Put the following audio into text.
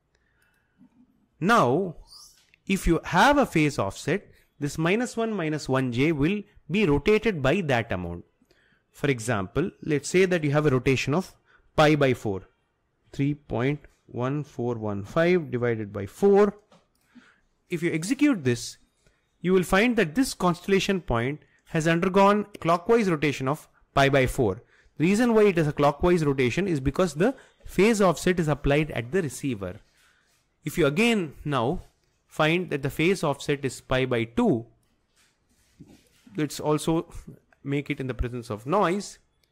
Now, if you have a phase offset, this -1 minus 1j will be rotated by that amount. For example, let's say that you have a rotation of pi by 4. 3.1415 divided by 4. If you execute this, you will find that this constellation point has undergone clockwise rotation of pi by 4. The reason why it is a clockwise rotation is because the phase offset is applied at the receiver. If you again now find that the phase offset is pi by 2, let's also make it in the presence of noise.